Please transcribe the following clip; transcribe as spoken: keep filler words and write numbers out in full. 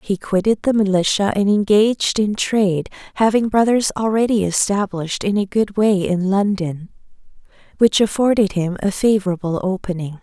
He quitted the militia and engaged in trade, having brothers already established in a good way in London, which afforded him a favorable opening.